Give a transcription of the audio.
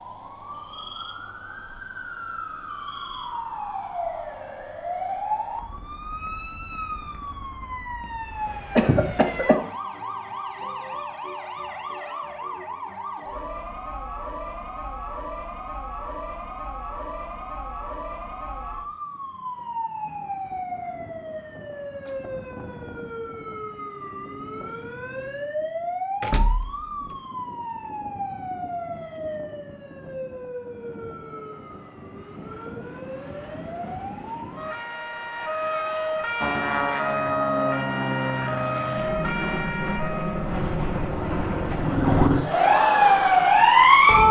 (no speech)